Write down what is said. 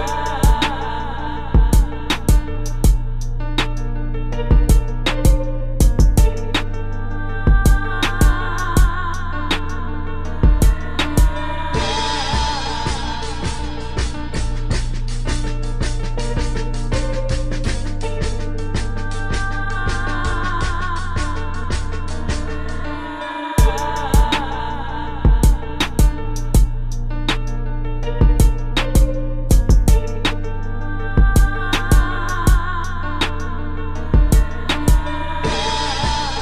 (no speech)